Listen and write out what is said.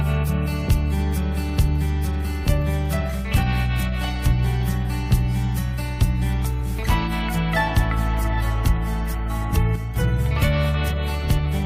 (no speech)